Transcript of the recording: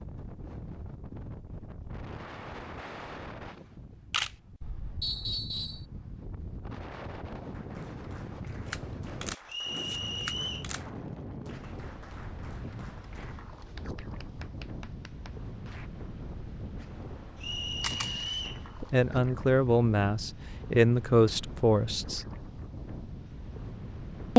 An unclearable mass in the coast forests.